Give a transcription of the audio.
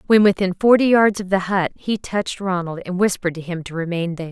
When within 40 yards of the hut, he touched Ronald and whispered to him to remain there.